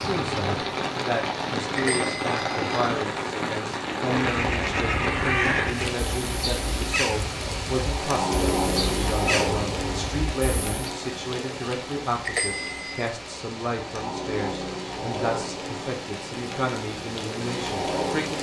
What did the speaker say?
That mysterious act of violence against unknown extras for criminal death of the soul wasn't possible to be done alone. The street lamp, situated directly opposite, cast some light on the stairs, and thus affected city economy in illumination.